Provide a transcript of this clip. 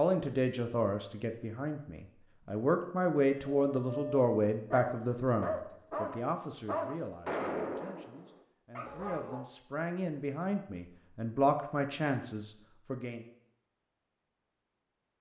calling to Dejah Thoris to get behind me. I worked my way toward the little doorway back of the throne, but the officers realized my intentions, and 3 of them sprang in behind me and blocked my chances for gaining.